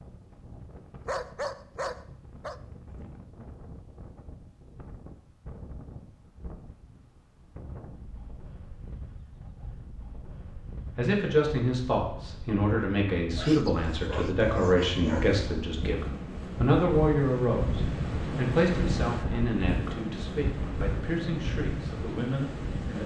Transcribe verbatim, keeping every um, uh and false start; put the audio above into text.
As if adjusting his thoughts in order to make a suitable answer to the declaration your guest had just given, another warrior arose and placed himself in an attitude to speak by the piercing shrieks of the women